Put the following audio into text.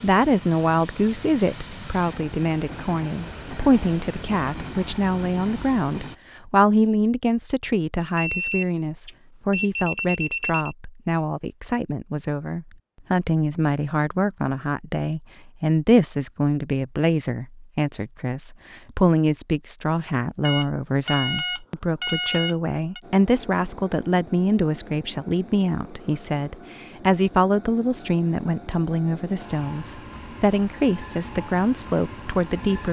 "That isn't a wild goose, is it?" proudly demanded Corney, pointing to the cat, which now lay on the ground, while he leaned against a tree to hide his weariness, for he felt ready to drop, now all the excitement was over. "Hunting is mighty hard work on a hot day, and this is going to be a blazer," answered Chris, pulling his big straw hat lower over his eyes. "The brook would show the way, and this rascal that led me into a scrape shall lead me out," he said, as he followed the little stream that went tumbling over the stones, that increased as the ground sloped toward the deeper